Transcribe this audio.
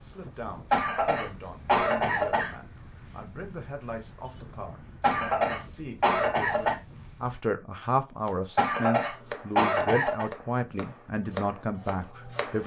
Slip down, went on. I bring the headlights off the car. See. After a half hour of suspense, Louis went out quietly and did not come back.